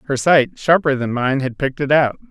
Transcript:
Her sight, sharper than mine, had picked it out.